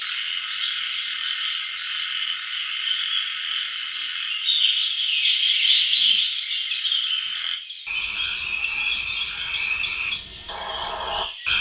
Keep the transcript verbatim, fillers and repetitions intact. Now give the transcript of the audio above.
(no speech)